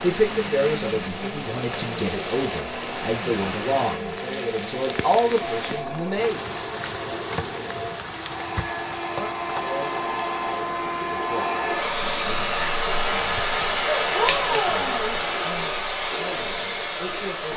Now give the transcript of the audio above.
He picked up various other people who wanted to get it over as they went along, until they had absorbed all the potions in the maze.